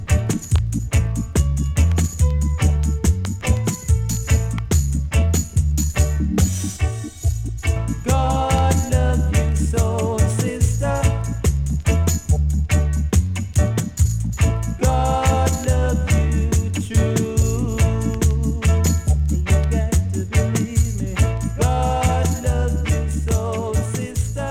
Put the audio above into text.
(no speech)